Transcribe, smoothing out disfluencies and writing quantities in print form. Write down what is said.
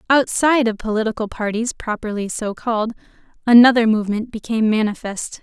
Outside of political parties properly so called, another movement became manifest